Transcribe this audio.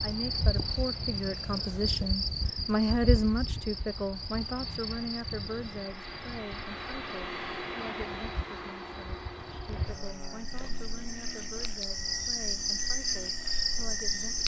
I make but a poor figure at composition. My head is much too fickle. My thoughts are running after birds' eggs, prey, and trifles. Oh, I get vexed with myself. Too fickle. My thoughts are running after birds' eggs, prey, and trifles, till I get vexed